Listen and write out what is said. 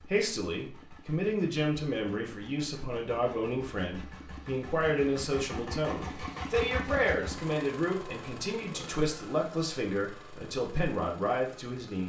Hastily committing the gem to memory for use upon a dog-owning friend, he inquired in a sociable tone. "Say your prayers," commanded Rupe, and continued to twist the luckless finger until Penrod writhed to his knees.